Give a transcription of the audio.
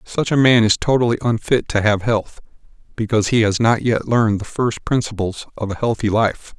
Such a man is totally unfit to have health, because he has not yet learned the first principles of a healthy life.